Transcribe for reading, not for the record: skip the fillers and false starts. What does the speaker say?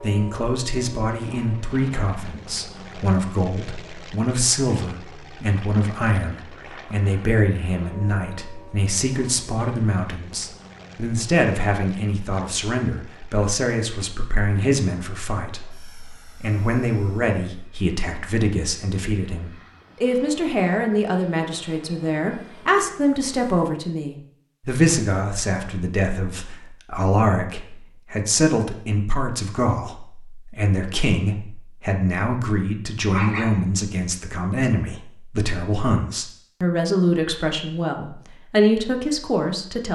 They enclosed his body in 3 coffins, one of gold, one of silver, and one of iron, and they buried him at night in a secret spot of the mountains. But instead of having any thought of surrender, Belisarius was preparing his men for fight. And when they were ready, he attacked Vitiges and defeated him. If Mr. Hare and the other magistrates are there, ask them to step over to me. The Visigoths, after the death of Alaric, had settled in parts of Gaul, and their king had now agreed to join the Romans against the common enemy, the terrible Huns. Her resolute expression well, and he took his course to tell